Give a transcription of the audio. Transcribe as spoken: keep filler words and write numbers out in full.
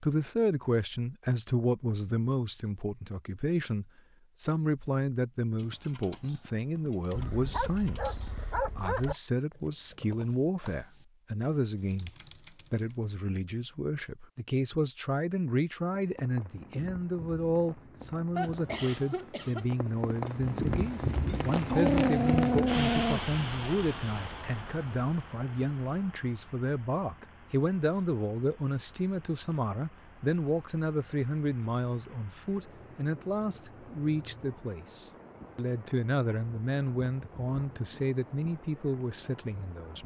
To the third question as to what was the most important occupation, some replied that the most important thing in the world was science. Others said it was skill in warfare, and others again that it was religious worship. The case was tried and retried, and at the end of it all, Simon was acquitted, there being no evidence against him. One peasant even got into Pahom's wood at night and cut down five young lime trees for their bark. He went down the Volga on a steamer to Samara, then walked another three hundred miles on foot, and at last reached the place. Led to another, and the man went on to say that many people were settling in those